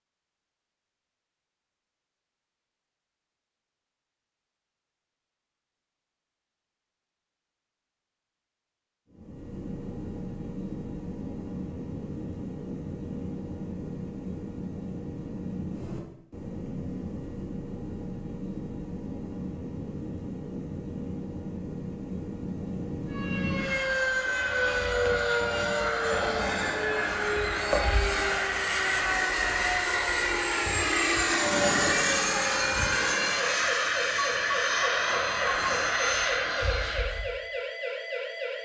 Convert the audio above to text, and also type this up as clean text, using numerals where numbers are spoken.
(no speech)